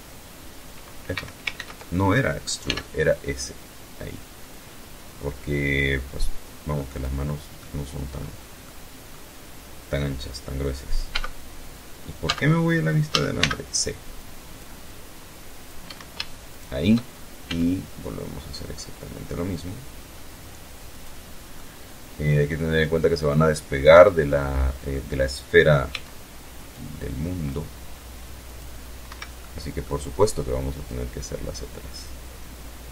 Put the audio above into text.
No era extrude, era ese ahí, porque pues vamos, que las manos no son tan anchas, tan gruesas. ¿Y por qué me voy a la vista del alambre? C. Ahí, y volvemos a hacer exactamente lo mismo. Hay que tener en cuenta que se van a despegar de la esfera del mundo, así que por supuesto que vamos a tener que hacerlas atrás.